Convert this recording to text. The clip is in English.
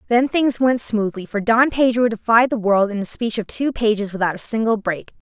Then things went smoothly, for Don Pedro defied the world in a speech of 2 pages without a single break.